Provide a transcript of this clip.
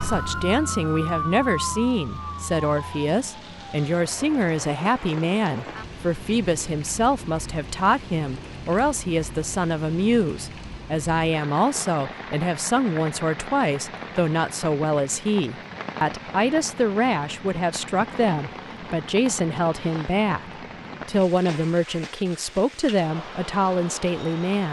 "Such dancing we have never seen," said Orpheus, "and your singer is a happy man, for Phoebus himself must have taught him, or else he is the son of a muse, as I am also, and have sung once or twice, though not so well as he." Idas the rash would have struck them, but Jason held him back, till one of the merchant kings spoke to them, a tall and stately man.